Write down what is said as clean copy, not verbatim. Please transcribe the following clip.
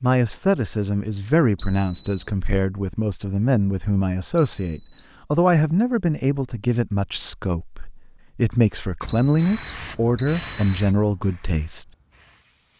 My aestheticism is very pronounced as compared with most of the men with whom I associate, although I have never been able to give it much scope. It makes for cleanliness, order, and general good taste.